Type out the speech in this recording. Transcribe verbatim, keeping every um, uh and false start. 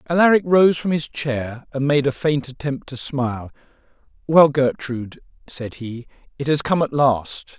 Alaric rose from his chair and made a faint attempt to smile. "Well, Gertrude," said he, "it has come at last.